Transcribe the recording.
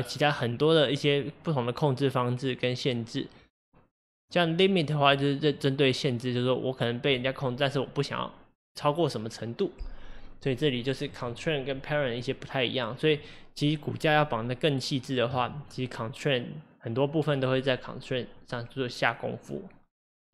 其他很多的一些不同的控制方式跟限制。像 limit 的话，就是针对限制，就是说我可能被人家控制，但是我不想要超过什么程度。所以这里就是 constraint 跟 parent 一些不太一样。所以其实骨架要绑得更细致的话，其实 constraint 很多部分都会在 constraint 上做下功夫。